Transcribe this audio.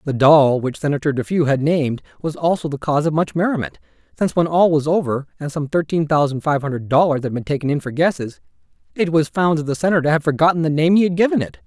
The doll, which Senator Defew had named, was also the cause of much merriment, since when all was over, and some $13,500 had been taken in for guesses, it was found that the senator had forgotten the name he had given it.